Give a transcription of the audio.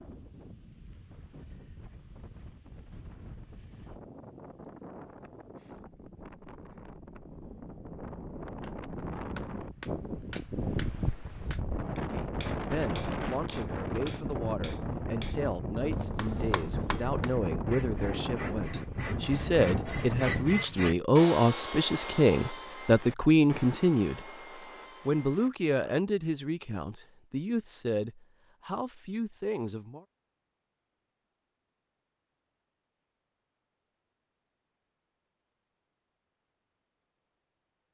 Ben, launching her, made for the water, and sailed nights and days without knowing whither their ship went. She said, "It hath reached me, O auspicious king," that the queen continued. When Bulukiya ended his recount, the youth said, "How few things of marvel